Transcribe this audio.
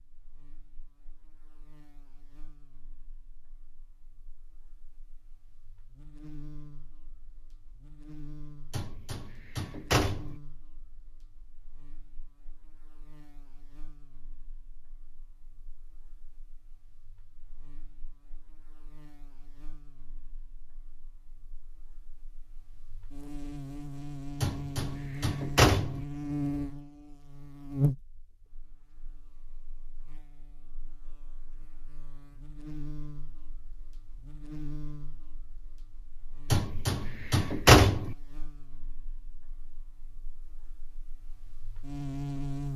(no speech)